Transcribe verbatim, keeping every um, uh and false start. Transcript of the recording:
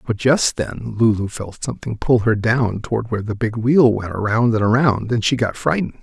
But just then, Lulu felt something pull her down toward where the big wheel went around and around, and she got frightened.